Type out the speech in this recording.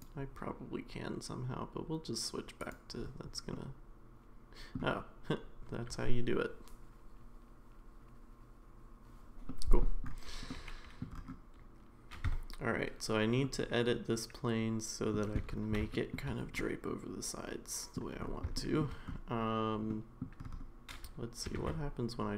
I probably can somehow, but we'll just switch back to, that's gonna, oh, that's how you do it. Cool. Alright, so I need to edit this plane so that I can make it kind of drape over the sides the way I want to. Let's see what happens when I